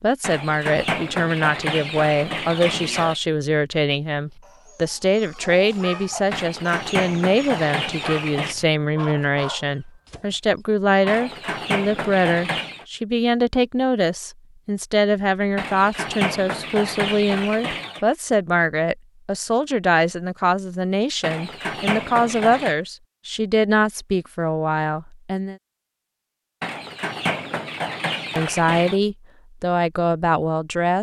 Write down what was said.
But, said Margaret, determined not to give way, although she saw she was irritating him, the state of trade may be such as not to enable them to give you the same remuneration. Her step grew lighter, her lip redder. She began to take notice, instead of having her thoughts turn so exclusively inward. But, said Margaret, a soldier dies in the cause of the nation, in the cause of others. She did not speak for a while, and then anxiety, though I go about well dressed,